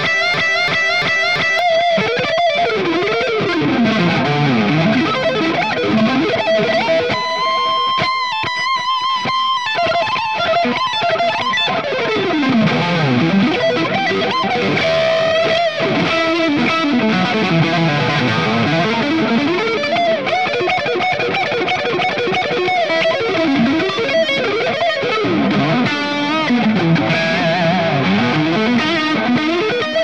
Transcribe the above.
(no speech)